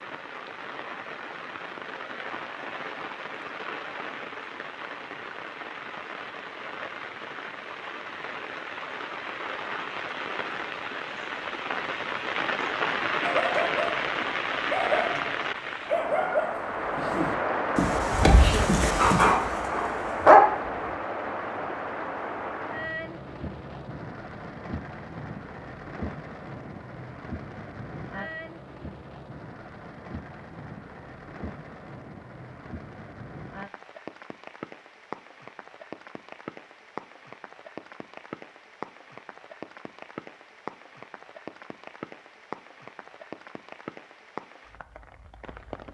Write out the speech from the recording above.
(no speech)